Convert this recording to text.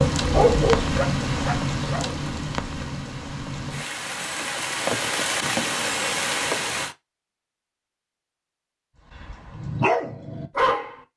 (no speech)